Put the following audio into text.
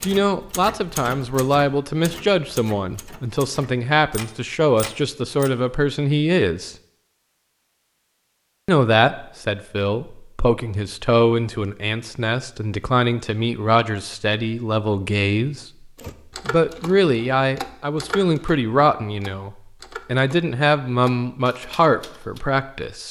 You know, lots of times we're liable to misjudge someone until something happens to show us just the sort of a person he is. "I know that," said Phil, poking his toe into an ant's nest and declining to meet Roger's steady, level gaze. "But really, I was feeling pretty rotten, you know, and I didn't have much heart for practice."